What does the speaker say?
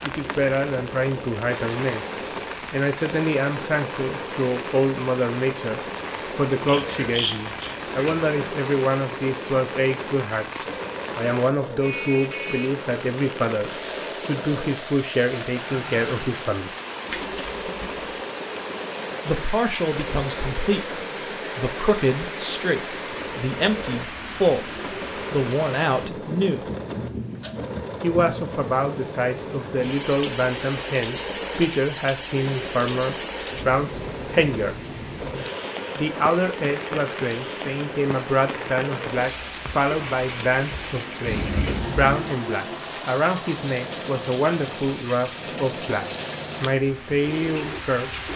This is better than trying to hide our nest, and I certainly am thankful to old Mother Nature for the cloak she gave me. I wonder if every one of these 12 eggs will hatch. I am one of those who believe that every father should do his full share in taking care of his family. The partial becomes complete, the crooked straight, the empty full, the worn out new. He was of about the size of the little bantam hens Peter has seen in Farmer Brown's henyard. The outer edge was grey, then came a broad band of black, followed by bands of grey, brown and black. Around his neck was a wonderful ruff of black, mighty fairy curve